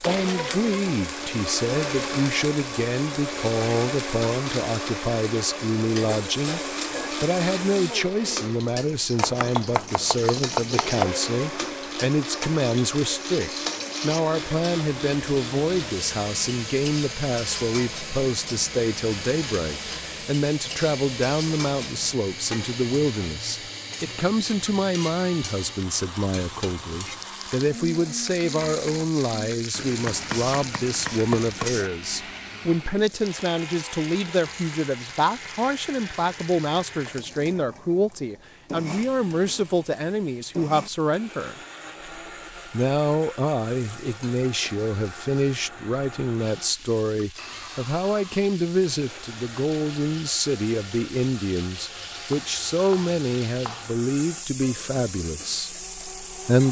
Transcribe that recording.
"I am grieved," he said, "that you should again be called upon to occupy this gloomy lodging, but I had no choice in the matter, since I am but the servant of the council, and its commands were strict. Now our plan had been to avoid this house and gain the pass, where we proposed to stay till daybreak, and then to travel down the mountain slopes into the wilderness." "It comes into my mind, husband," said Maia coldly, "that if we would save our own lives we must rob this woman of hers." "When penitence manages to lead their fugitives back, harsh and implacable masters restrain their cruelty, and we are merciful to enemies who have surrendered." Now I, Ignacio, have finished writing that story of how I came to visit the golden city of the Indians, which so many have believed to be fabulous. And